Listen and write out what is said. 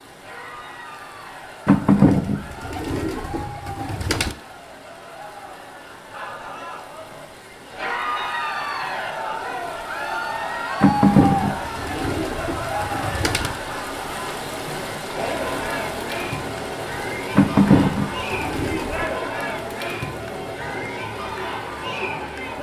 (no speech)